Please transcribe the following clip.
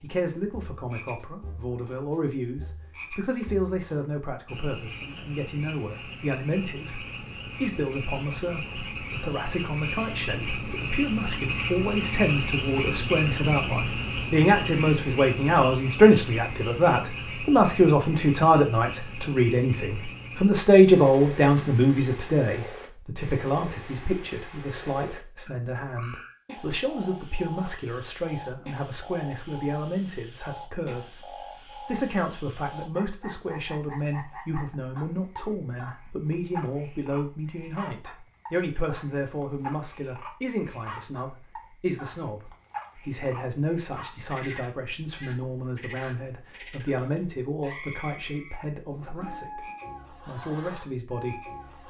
He cares little for comic opera, vaudeville or reviews because he feels they serve no practical purpose and get him nowhere. The Alimentive is built upon the surf, the Thoracic on the kite shape, but the pure Muscular always tends toward a squareness of outline. Being active most of his waking hours, and strenuously active at that, the Muscular is often too tired at night to read anything. From the stage of old down to the movies of today, the typical artist is pictured with a slight, slender hand. The shoulders of the pure Muscular are straighter and have a squareness where the Alimentives have curves. This accounts for the fact that most of the square-shouldered men you have known were not tall men, but medium or below medium in height. The only person, therefore, whom the Muscular is inclined to snub is the Snob. His head has no such decided digressions from the normal as the round head of the Alimentive or the kite-shaped head of the Thoracic. Like all the rest of his body,